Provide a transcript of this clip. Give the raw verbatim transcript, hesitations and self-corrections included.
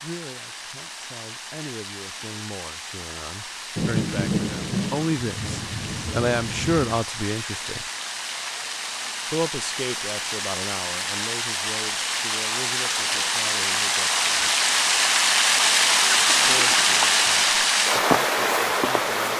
Really, I can't solve any of your thing more going on. Turning back to them. Only this. And I am sure it ought to be interesting. Philip escaped after about an hour and made his way to where Elizabeth was reclining in her bedroom.